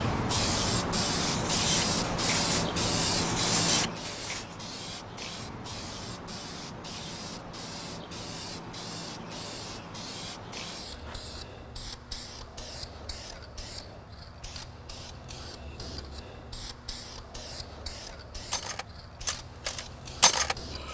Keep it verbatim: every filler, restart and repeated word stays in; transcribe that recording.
(no speech)